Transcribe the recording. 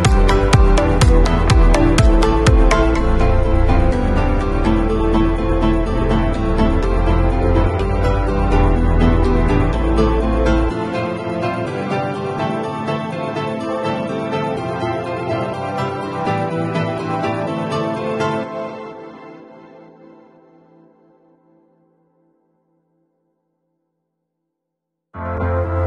(no speech)